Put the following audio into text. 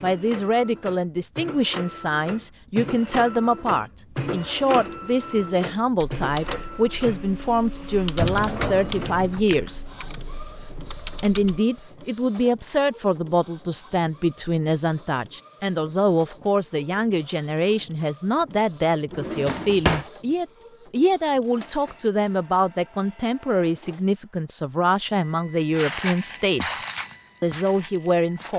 By these radical and distinguishing signs, you can tell them apart. In short, this is a humble type which has been formed during the last 35 years. And indeed, it would be absurd for the bottle to stand between as untouched. And although, of course, the younger generation has not that delicacy of feeling, yet I will talk to them about the contemporary significance of Russia among the European states, as though he were informed.